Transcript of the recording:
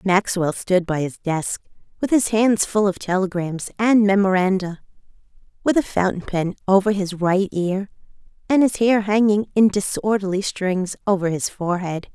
Maxwell stood by his desk, with his hands full of telegrams and memoranda, with a fountain pen over his right ear, and his hair hanging in disorderly strings over his forehead.